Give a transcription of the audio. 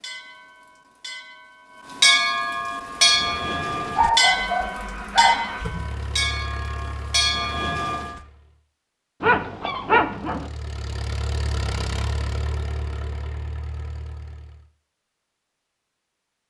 (no speech)